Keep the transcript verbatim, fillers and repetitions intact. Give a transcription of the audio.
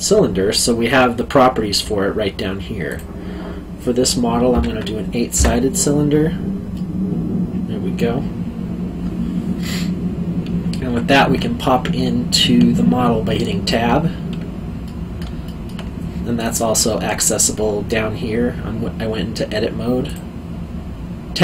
cylinder, so we have the properties for it right down here. For this model, I'm going to do an eight-sided cylinder. There we go. And with that, we can pop into the model by hitting Tab. And that's also accessible down here. I went into edit mode.